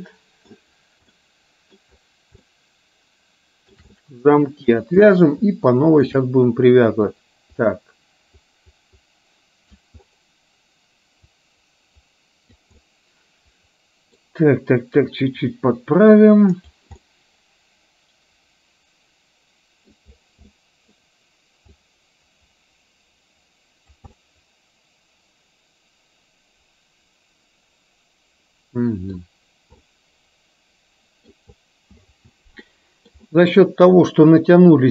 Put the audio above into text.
Замки отвяжем и по новой сейчас будем привязывать. Так. Так, чуть-чуть подправим. За счет того, что натянули